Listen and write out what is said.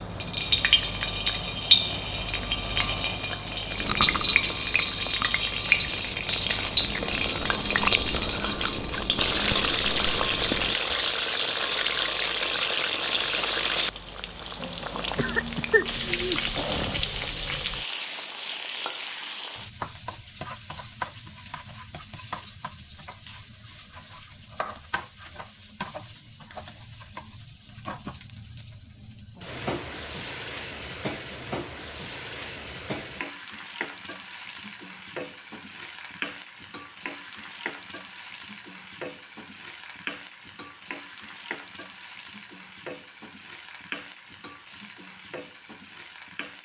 (no speech)